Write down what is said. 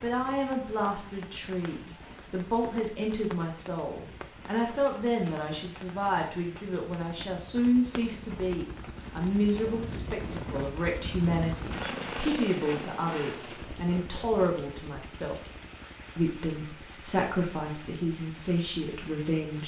But I am a blasted tree. The bolt has entered my soul, and I felt then that I should survive to exhibit what I shall soon cease to be, a miserable spectacle of wrecked humanity, pitiable to others and intolerable to myself, victim, sacrificed to his insatiate revenge.